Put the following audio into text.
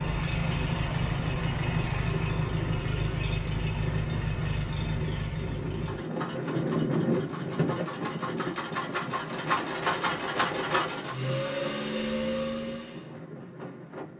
(no speech)